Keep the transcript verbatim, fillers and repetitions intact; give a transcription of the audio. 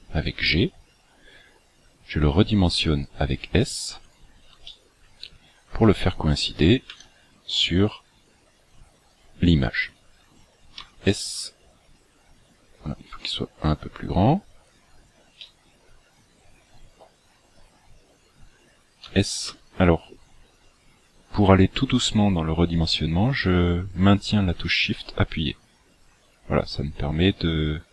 avec G, je le redimensionne avec S, pour le faire coïncider sur l'image. S, voilà, il faut qu'il soit un peu plus grand. S, alors, pour aller tout doucement dans le redimensionnement, je maintiens la touche Shift appuyée. Voilà, ça me permet de